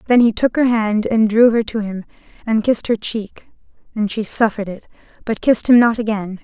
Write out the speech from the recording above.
Then he took her hand and drew her to him, and kissed her cheek. And she suffered it, but kissed him not again,